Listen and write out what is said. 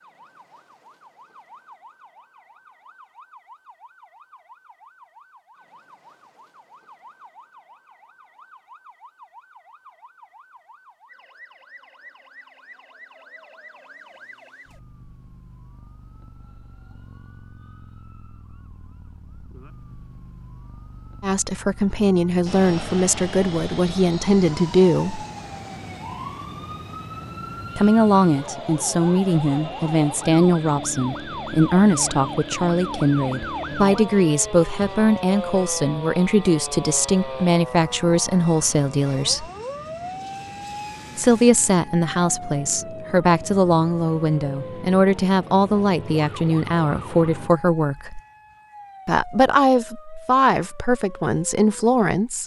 Asked if her companion had learned from Mr. Goodwood what he intended to do. Coming along it, and so meeting him, advanced Daniel Robson, in earnest talk with Charlie Kinraid. By degrees, both Hepburn and Coulson were introduced to distinct manufacturers and wholesale dealers. Sylvia sat in the house place, her back to the long, low window, in order to have all the light the afternoon hour afforded for her work. But I've 5 perfect ones in Florence.